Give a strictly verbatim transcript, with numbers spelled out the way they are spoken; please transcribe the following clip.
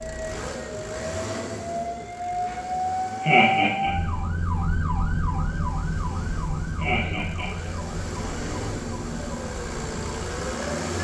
(no speech)